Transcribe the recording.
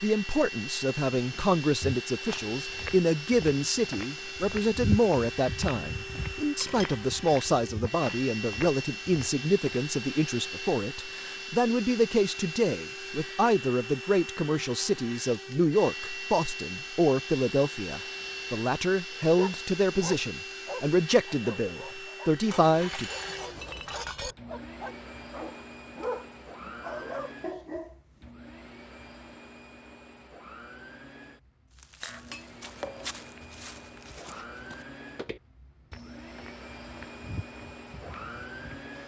The importance of having Congress and its officials in a given city represented more at that time, in spite of the small size of the body and the relative insignificance of the interest before it, than would be the case today with either of the great commercial cities of New York, Boston, or Philadelphia. The latter held to their position and rejected the bill, 35 to...